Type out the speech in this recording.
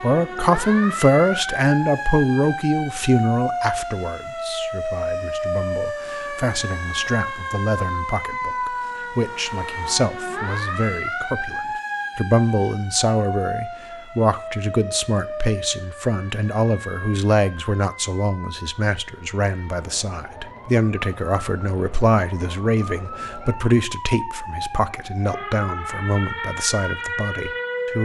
"For a coffin first, and a parochial funeral afterwards," replied Mr. Bumble, fastening the strap of the leathern pocketbook, which, like himself, was very corpulent. Mr. Bumble and Sowerberry walked at a good smart pace in front, and Oliver, whose legs were not so long as his master's, ran by the side. The undertaker offered no reply to this raving, but produced a tape from his pocket and knelt down for a moment by the side of the body.